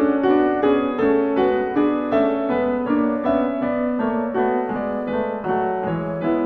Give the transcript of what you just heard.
(no speech)